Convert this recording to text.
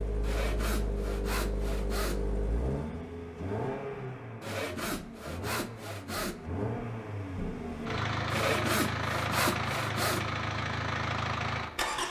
(no speech)